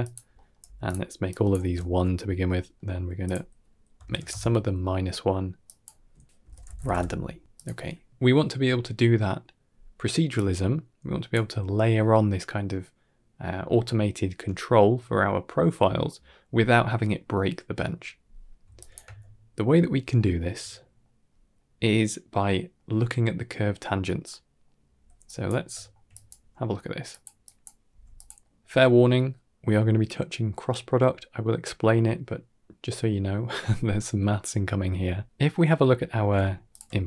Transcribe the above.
And let's make all of these 1 to begin with. Then we're going to make some of them -1 randomly. Okay, we want to be able to do that proceduralism. We want to be able to layer on this kind of automated control for our profiles without having it break the bench. The way that we can do this is by looking at the curve tangents. So let's have a look at this. Fair warning, we are going to be touching cross product. I will explain it, but just so you know, there's some maths incoming here. If we have a look at our